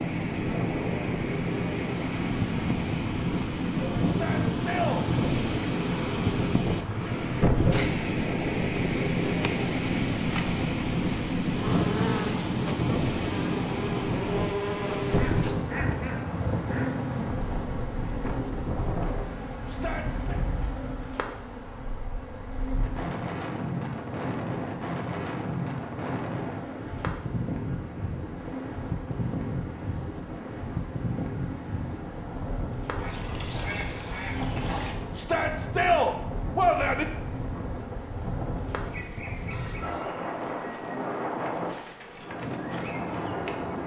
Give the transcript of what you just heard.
Stand still! Well then...